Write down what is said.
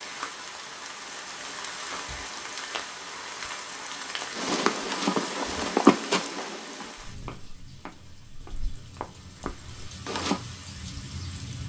(no speech)